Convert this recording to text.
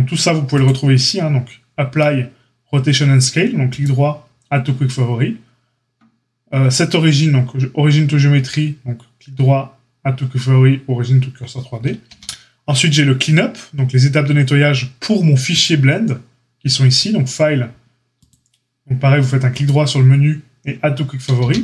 Tout ça, vous pouvez le retrouver ici, hein, donc Apply, Rotation and Scale, donc clic droit, Add to Quick Favori. Cette origine, donc Origin to Geometry, donc clic droit, Add to Quick Favori, Origin to Cursor 3D. Ensuite, j'ai le Cleanup, donc les étapes de nettoyage pour mon fichier Blend, qui sont ici, donc File. Donc pareil, vous faites un clic droit sur le menu et Add to Quick Favori.